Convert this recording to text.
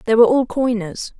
They were all coiners.